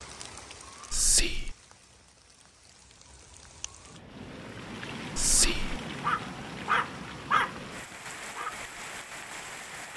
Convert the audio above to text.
C. C.